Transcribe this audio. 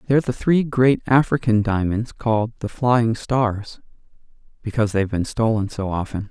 They're the 3 great African diamonds called the flying stars, because they've been stolen so often.